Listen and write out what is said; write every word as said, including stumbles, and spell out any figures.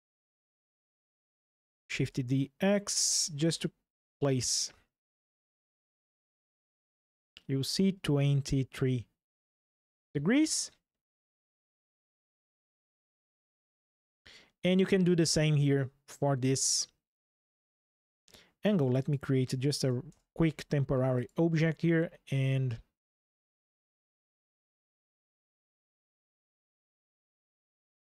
Shift D X just to place. You see twenty-three degrees. And you can do the same here for this angle. Let me create just a quick temporary object here and